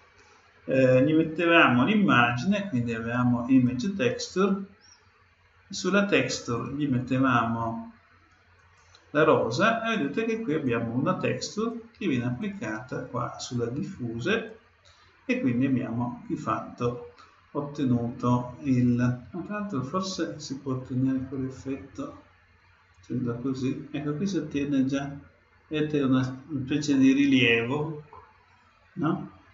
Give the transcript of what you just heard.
Gli mettevamo l'immagine, quindi avevamo image texture, sulla texture gli mettevamo la rosa e vedete che qui abbiamo una texture che viene applicata qua sulla diffuse e quindi abbiamo di fatto ottenuto tra l'altro forse si può ottenere quell'effetto da così, ecco qui si ottiene già, vedete, una specie di rilievo, no?